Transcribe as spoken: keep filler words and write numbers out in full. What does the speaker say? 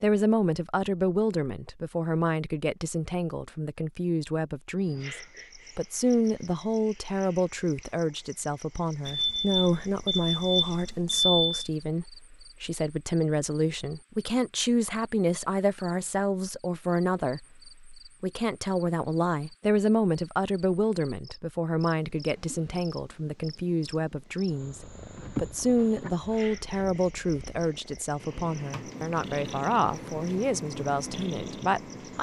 There was a moment of utter bewilderment before her mind could get disentangled from the confused web of dreams. But soon the whole terrible truth urged itself upon her. "No, not with my whole heart and soul, Stephen," she said with timid resolution. "We can't choose happiness either for ourselves or for another. We can't tell where that will lie." There was a moment of utter bewilderment before her mind could get disentangled from the confused web of dreams. But soon the whole terrible truth urged itself upon her. "They're not very far off, for he is Mister Bell's tenant, but